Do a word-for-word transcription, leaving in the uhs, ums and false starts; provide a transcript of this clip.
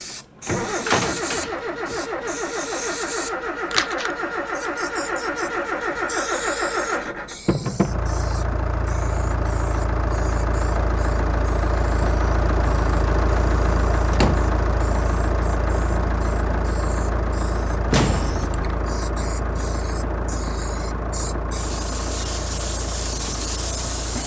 (no speech)